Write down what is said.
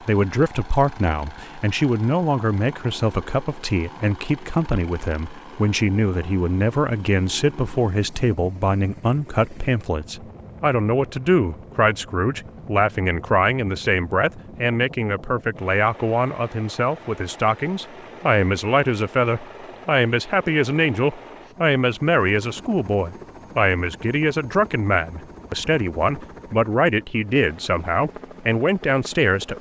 They would drift apart now, and she would no longer make herself a cup of tea and keep company with him when she knew that he would never again sit before his table binding uncut pamphlets. "I don't know what to do," cried Scrooge, laughing and crying in the same breath, and making a perfect Laocoon of himself with his stockings. "I am as light as a feather. I am as happy as an angel. I am as merry as a schoolboy. I am as giddy as a drunken man." A steady one, but write it he did somehow, and went downstairs to